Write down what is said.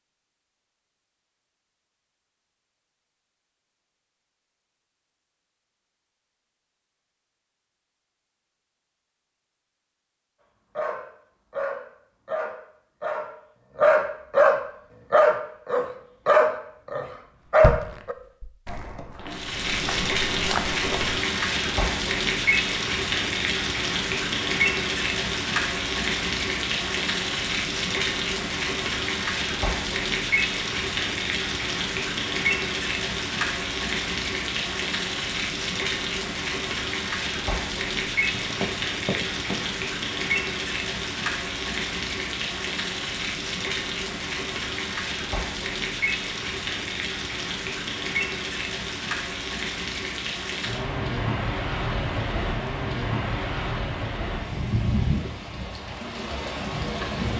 (no speech)